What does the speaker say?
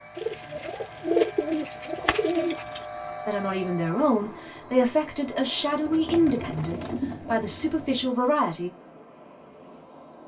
that are not even their own, they affected a shadowy independence by the superficial variety